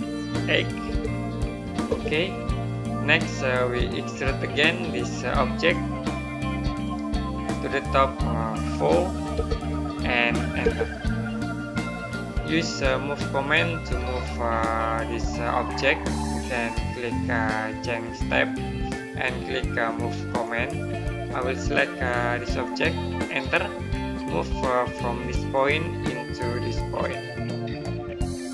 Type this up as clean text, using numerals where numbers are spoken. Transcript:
egg. Okay, next we extrude again this object to the top 4 and enter. Use move command to move this object, then click change step and click move command. I will select this object, enter, move from this point into this point.